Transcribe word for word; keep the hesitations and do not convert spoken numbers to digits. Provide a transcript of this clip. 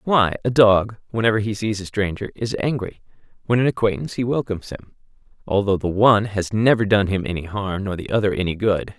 Why? A dog, whenever he sees a stranger, is angry. When an acquaintance, he welcomes him. Although the one has never done him any harm, nor the other any good,